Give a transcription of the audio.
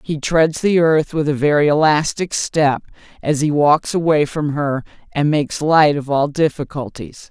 He treads the earth with a very elastic step as he walks away from her and makes light of all difficulties.